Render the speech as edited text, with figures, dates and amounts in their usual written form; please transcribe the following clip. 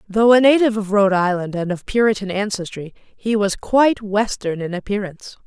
Though a native of Rhode Island and of Puritan ancestry, he was quite Western in appearance.